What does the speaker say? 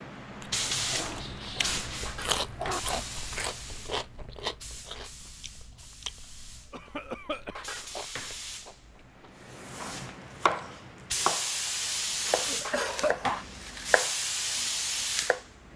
(no speech)